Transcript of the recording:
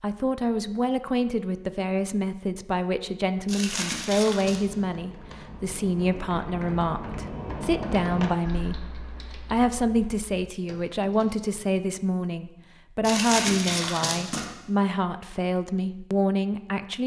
I thought I was well acquainted with the various methods by which a gentleman can throw away his money, the senior partner remarked. Sit down by me. I have something to say to you which I wanted to say this morning, but I hardly know why. My heart failed me. Warning actually